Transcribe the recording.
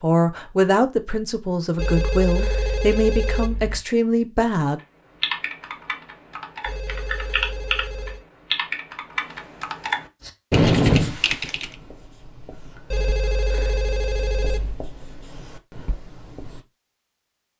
or without the principles of goodwill, they may become extremely bad.